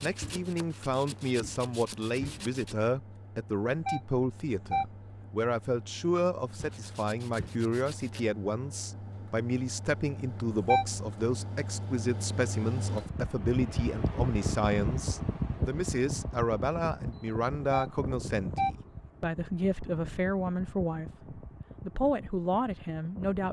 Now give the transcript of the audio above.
Next evening found me a somewhat late visitor at the Rantipole Theatre, where I felt sure of satisfying my curiosity at once by merely stepping into the box of those exquisite specimens of affability and omniscience, the Misses Arabella and Miranda Cognoscenti. By the gift of a fair woman for wife. The poet who lauded him no doubt